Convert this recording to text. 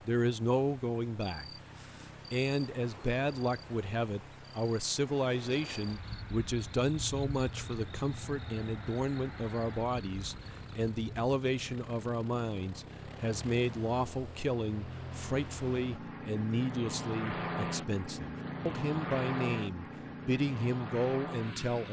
There is no going back. And as bad luck would have it, our civilization, which has done so much for the comfort and adornment of our bodies and the elevation of our minds, has made lawful killing frightfully and needlessly expensive. Called him by name, bidding him go and tell